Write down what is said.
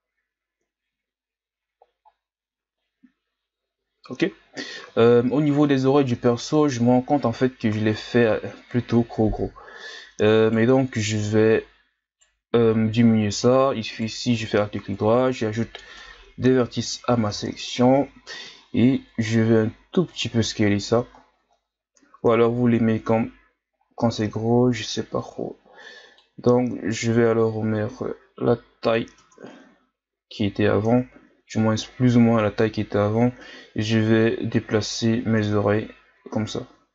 Ok. Au niveau des oreilles du perso, je me rends compte en fait que je l'ai fait plutôt gros. Mais donc je vais diminuer ça. Ici je fais un clic droit, j'ajoute des vertices à ma sélection et je vais un tout petit peu scaler ça. Ou alors vous les mettez quand c'est gros, je sais pas trop. Donc je vais alors remettre la taille qui était avant, du moins plus ou moins la taille qui était avant, et je vais déplacer mes oreilles comme ça.